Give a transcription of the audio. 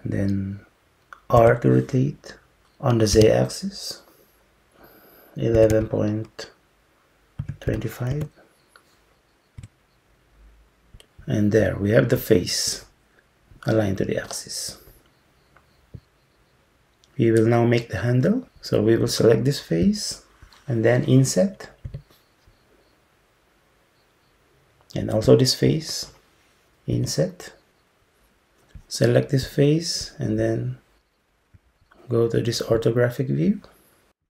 then R to rotate on the Z-axis, 11.25, and there we have the face aligned to the axis. We will now make the handle, so we will select this face and then inset, and also this face, inset, select this face and then go to this orthographic view,